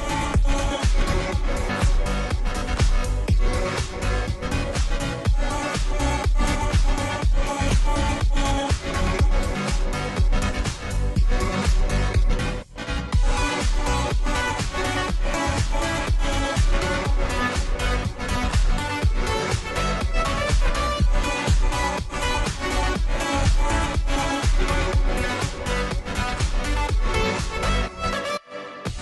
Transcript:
(no speech)